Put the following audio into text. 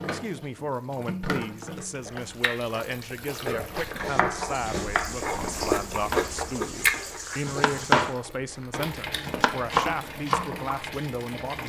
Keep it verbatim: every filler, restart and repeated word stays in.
Excuse me for a moment, please, says Miss Willella, and she gives me a quick kind of sideways look and slides off the stool. Scenery except for a space in the center, where a shaft leads to a glass window in the bottom